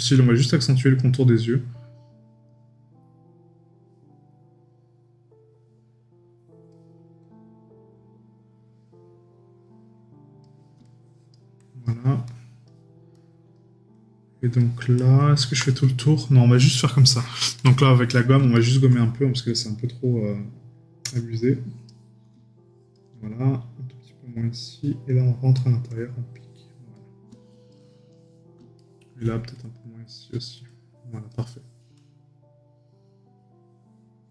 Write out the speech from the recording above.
J'aimerais juste accentuer le contour des yeux. Voilà. Et donc là, est-ce que je fais tout le tour? Non, on va juste faire comme ça. Donc là, avec la gomme, on va juste gommer un peu, parce que c'est un peu trop abusé. Voilà, un tout petit peu moins ici. Et là, on rentre à l'intérieur, on pique. Voilà. Et là, peut-être un peu moins ici aussi. Voilà, parfait.